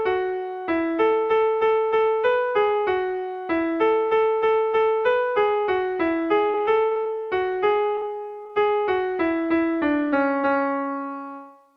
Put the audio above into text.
(no speech)